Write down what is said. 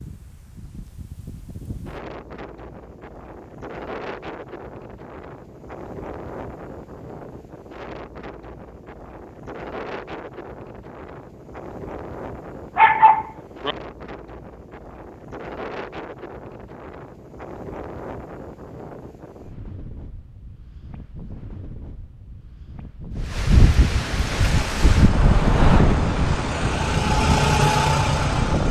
(no speech)